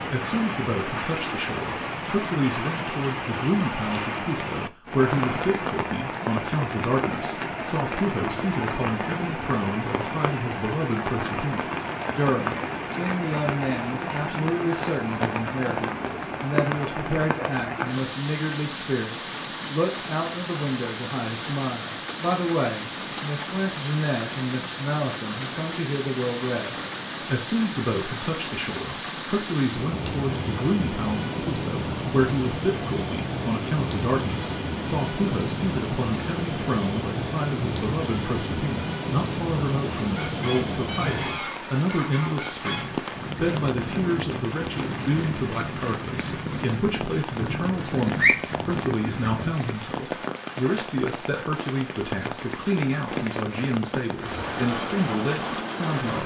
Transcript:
As soon as the boat had touched the shore, Hercules went towards the gloomy palace of Pluto, where he with difficulty, on account of the darkness, saw Pluto seated upon an ebony throne by the side of his beloved Proserpina. Durham, seeing the young man, was absolutely certain of his inheritance, and that he was prepared to act in the most niggardly spirit, looked out of the window to hide a smile. By the way, Miss Plantagenet and Miss Malleson have come to hear the will read. As soon as the boat had touched the shore, Hercules went towards the gloomy palace of Pluto, where he with difficulty, on account of the darkness, saw Pluto seated upon an ebony throne by the side of his beloved Proserpina. Not far remote from this rolled Cocytus, another endless stream, fed by the tears of the wretches doomed to black Tartarus, in which place of eternal torment Hercules now found himself. Eurystheus set Hercules the task of cleaning out these Augean stables in a single day, found his